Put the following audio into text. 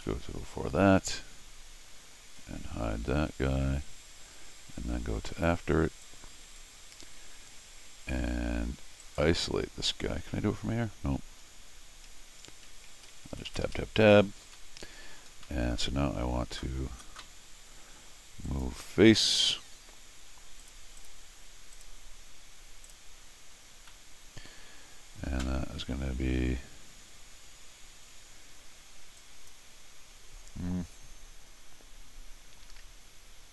go to for that and hide that guy, and then go to after it and isolate this guy. Can I do it from here? Nope. I'll just tab, tab, tab. And so now I want to move face. And that is going to be